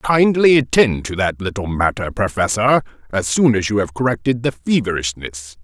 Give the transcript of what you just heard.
Kindly attend to that little matter, Professor, as soon as you have corrected the feverishness.